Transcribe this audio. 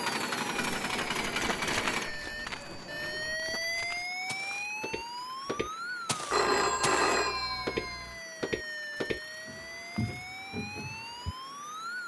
(no speech)